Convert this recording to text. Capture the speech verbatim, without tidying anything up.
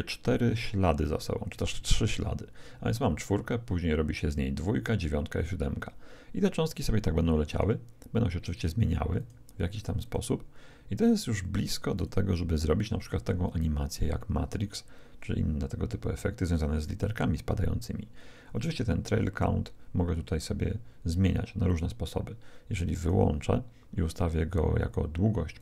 cztery ślady za sobą, czy też trzy ślady. A więc mam czwórkę, później robi się z niej dwójka, dziewiątka i siódemka. I te cząstki sobie tak będą leciały, będą się oczywiście zmieniały w jakiś tam sposób. I to jest już blisko do tego, żeby zrobić na przykład taką animację jak Matrix, czy inne tego typu efekty związane z literkami spadającymi. Oczywiście ten trail count mogę tutaj sobie zmieniać na różne sposoby. Jeżeli wyłączę i ustawię go jako długość